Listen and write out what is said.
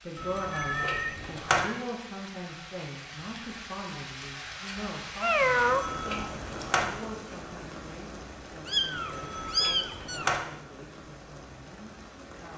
The door hides, because we will sometimes say, not despondently, no, confidently, we will sometimes say that when there is a call to action engaged with someone,